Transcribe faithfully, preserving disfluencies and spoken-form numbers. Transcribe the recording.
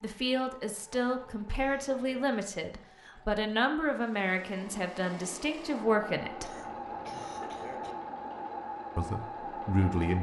The field is still comparatively limited, but a number of Americans have done distinctive work in it. Was it rudely